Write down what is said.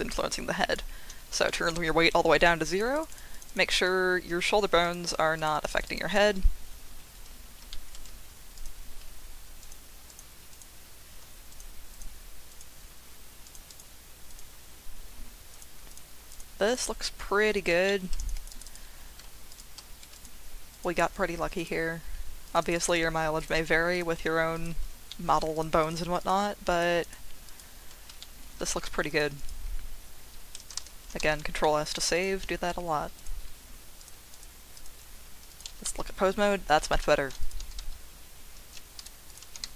influencing the head. So turn your weight all the way down to 0, make sure your shoulder bones are not affecting your head. This looks pretty good. We got pretty lucky here. Obviously your mileage may vary with your own model and bones and whatnot, but this looks pretty good. Again, Control S to save, do that a lot. Let's look at pose mode, that's much better.